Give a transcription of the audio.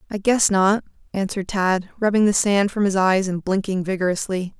"I guess not," answered Tad, rubbing the sand from his eyes and blinking vigorously.